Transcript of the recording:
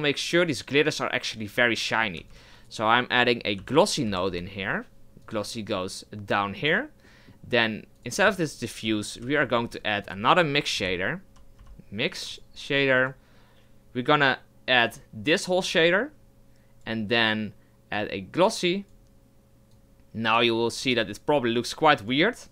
Make sure these glitters are actually very shiny. So I'm adding a glossy node in here. Glossy goes down here. Then instead of this diffuse, we are going to add another mix shader. Mix shader. We're gonna add this whole shader and then add a glossy. Now you will see that it probably looks quite weird,